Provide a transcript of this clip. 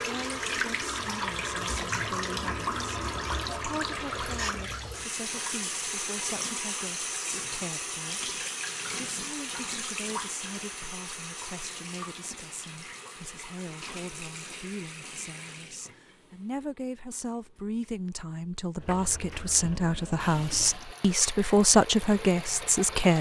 several feet before starting progress was terrifying. She silently took a very decided part in the question they were discussing, Mrs. Hale called her on feeling cesareans, and never gave herself breathing time till the basket was sent out of the house, east before such of her guests as cared